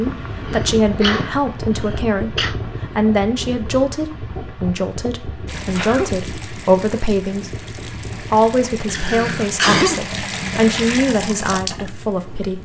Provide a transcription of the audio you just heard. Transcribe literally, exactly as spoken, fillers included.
that she had been helped into a carriage, and then she had jolted and jolted and jolted over the pavings, always with his pale face opposite, and she knew that his eyes were full of pity.